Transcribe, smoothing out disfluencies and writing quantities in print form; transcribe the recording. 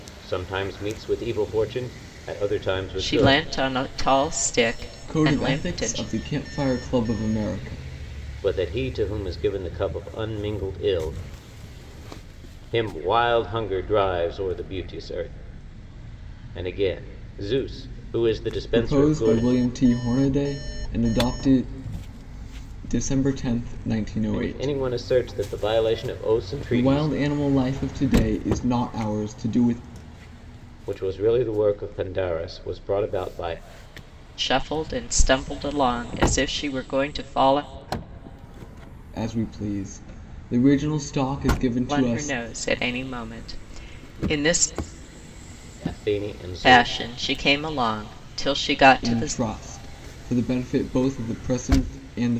Sometimes meets with evil fortune, at other times with She leant on a tall stick Code and of Ethics of the Campfire Club of America. But that he to whom is given the cup of unmingled ill, him wild hunger drives o'er the beauteous earth. And again, Zeus, who is the dispenser Proposed of good... by William T. Hornaday and adopted December 10th, 1908. If anyone asserts that the violation of oaths and treaties... The wild animal life of today is not ours to do with... which was really the work of Pandarus, was brought about by... Shuffled and stumbled along as if she were going to fall... As we please. The original stock is given to us... her nose at any moment. In this fashion she came along, till she got to the... trust, for the benefit both of the present and the